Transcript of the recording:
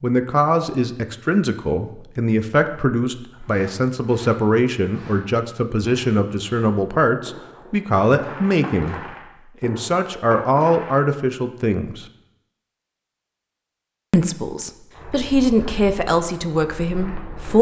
When the cause is extrinsical, and the effect produced by a sensible separation or juxtaposition of discernible parts, we call it making. And such are all artificial things. Principles. But he didn't care for Elsie to work for him.